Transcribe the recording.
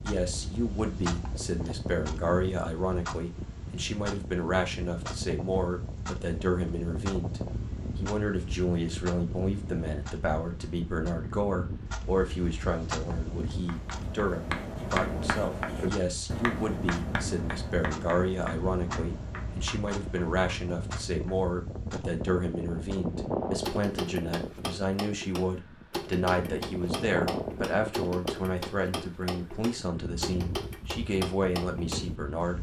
"Yes, you would be," said Miss Berengaria ironically, and she might have been rash enough to say more, but then Durham intervened. He wondered if Julius really believed the man at the Bower to be Bernard Gore, or if he was trying to learn what he, Durham, thought himself. "Yes, you would be," said Miss Berengaria ironically, and she might have been rash enough to say more, but then Durham intervened. Miss Plantagenet, as I knew she would, denied that he was there, but afterwards, when I threatened to bring the police onto the scene, she gave way and let me see Bernard.